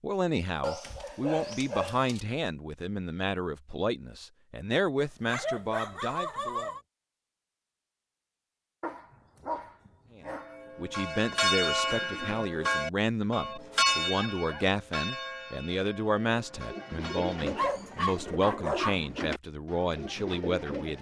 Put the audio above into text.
Well, anyhow, we won't be behindhand with him in the matter of politeness. And therewith Master Bob dived below, which he bent to their respective halyards and ran them up, the one to our gaff end, and the other to our masthead, an balmy, most welcome change after the raw and chilly weather we had